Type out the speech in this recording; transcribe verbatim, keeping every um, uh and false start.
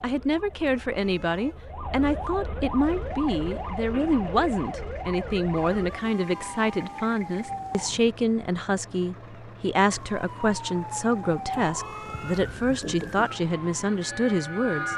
I had never cared for anybody, and I thought it might be there really wasn't anything more than a kind of excited fondness. Shaken and husky, he asked her a question so grotesque that at first she thought she had misunderstood his words.